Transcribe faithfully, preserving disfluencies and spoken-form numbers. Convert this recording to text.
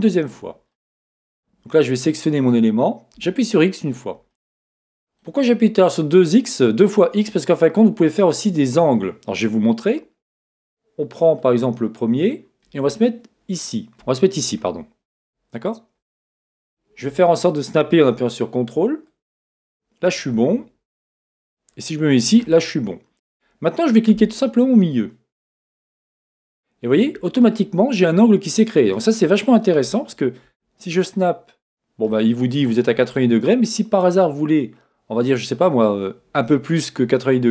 deuxième fois. Donc là, je vais sélectionner mon élément. J'appuie sur X une fois. Pourquoi j'appuie sur deux X, deux fois X? Parce qu'en fin de compte, vous pouvez faire aussi des angles. Alors, je vais vous montrer. On prend par exemple le premier et on va se mettre ici. On va se mettre ici, pardon. D'accord? Je vais faire en sorte de snapper en appuyant sur contrôle. Là, je suis bon. Et si je me mets ici, là, je suis bon. Maintenant, je vais cliquer tout simplement au milieu. Et vous voyez, automatiquement, j'ai un angle qui s'est créé. Donc ça, c'est vachement intéressant parce que si je snap, bon, bah, il vous dit vous êtes à quatre-vingts degrés, mais si par hasard vous voulez, on va dire, je sais pas moi, un peu plus que quatre-vingts degrés,